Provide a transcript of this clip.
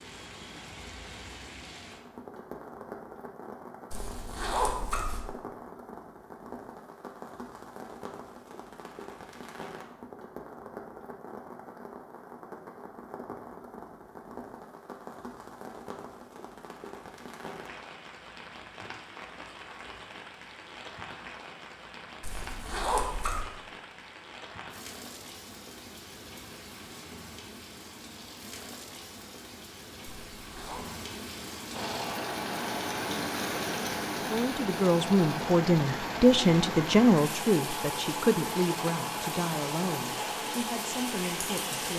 Go to the girl's room before dinner, dish into the general truth that she couldn't leave Ralph to die alone. He had something important to